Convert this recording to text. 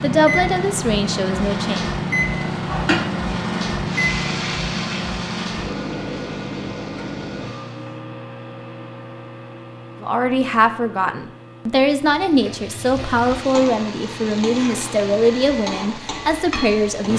The doublet of this range shows no change. Already have forgotten. There is not in nature so powerful a remedy for removing the sterility of women as the prayers of these